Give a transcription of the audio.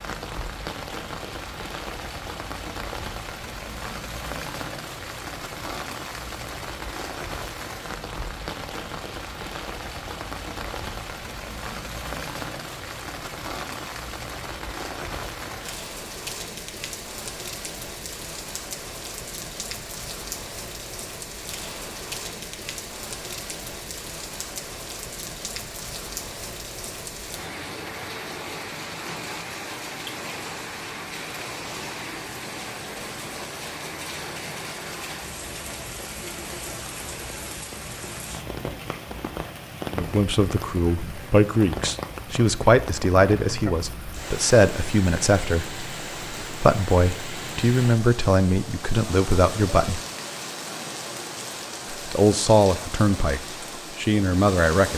Glimpse of the crew by Greeks. She was quite as delighted as he was, but said a few minutes after, "Button boy, do you remember telling me you couldn't live without your button?" It's old Saul at the turnpike. She and her mother, I reckon.